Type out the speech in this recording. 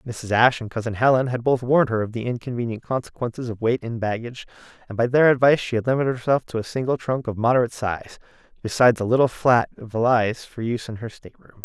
Mrs. Ashe and Cousin Helen had both warned her of the inconvenient consequences of weight in baggage, and by their advice she had limited herself to a single trunk of moderate size, besides a little flat valise for use in her stateroom.